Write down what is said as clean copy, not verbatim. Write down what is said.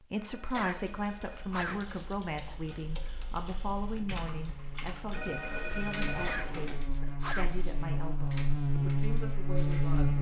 In surprise, I glanced up from my work of romance weaving on the following morning and saw Dick, pale and agitated, standing at my elbow. It seems that the way we love